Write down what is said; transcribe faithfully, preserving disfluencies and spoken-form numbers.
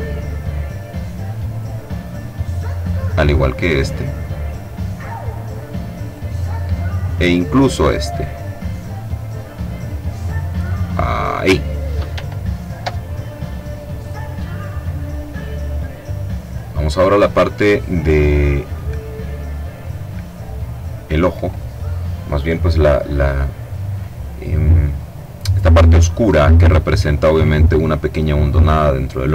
al igual que este, e incluso este. Ahí. Vamos ahora a la parte de el ojo, más bien pues la, la eh, esta parte oscura que representa obviamente una pequeña hondonada dentro del